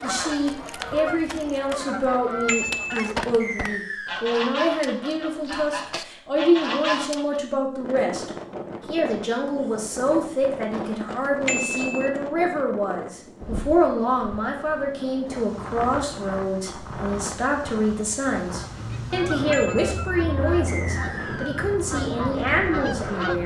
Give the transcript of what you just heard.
See, everything else about me is ugly. When I had a beautiful tusk, I didn't worry so much about the rest. Here the jungle was so thick that he could hardly see where the river was. Before long, my father came to a crossroads and he stopped to read the signs. He began to hear whispery noises, but he couldn't see any animals anywhere.